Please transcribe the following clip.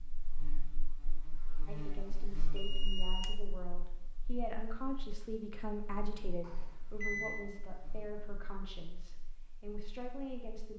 against a mistake in the eyes of the world. He had unconsciously become agitated over what was the affair of her conscience, and was struggling against the